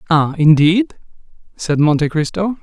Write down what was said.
"Ah, indeed?" said Monte Cristo.